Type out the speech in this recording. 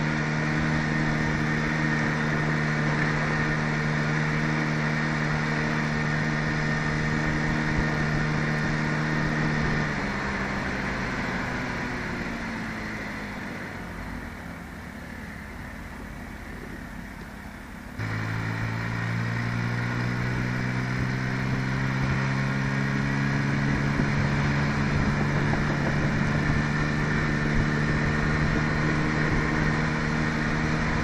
(no speech)